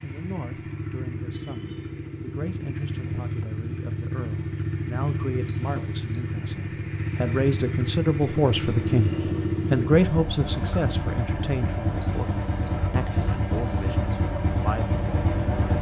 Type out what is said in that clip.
In the north, during this summer, the great interest and popularity of the Earl, now great Marquis of Newcastle, had raised a considerable force for the king, and great hopes of success were entertained from the court, acting on bold visions by the